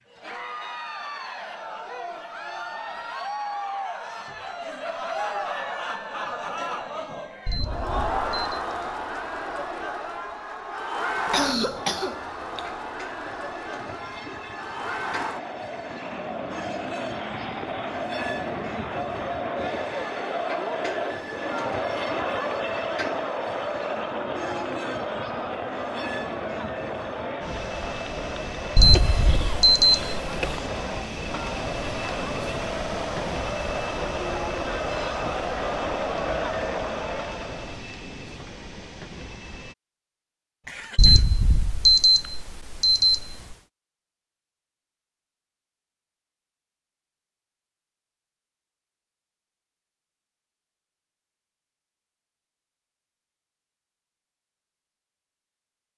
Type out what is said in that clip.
(no speech)